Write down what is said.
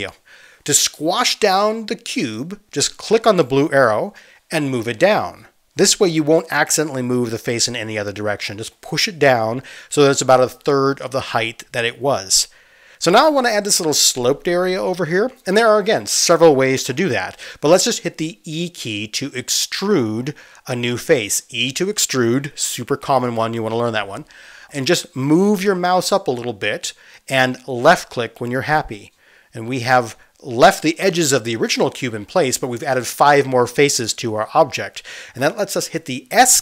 To squash down the cube, just click on the blue arrow and move it down. This way you won't accidentally move the face in any other direction. Just push it down so that it's about 1/3 of the height that it was. So now I want to add this little sloped area over here. And there are, again, several ways to do that. But let's just hit the E key to extrude a new face. E to extrude, super common one. You want to learn that one. And just move your mouse up a little bit and left click when you're happy. And we have left the edges of the original cube in place, but we've added 5 more faces to our object. And that lets us hit the S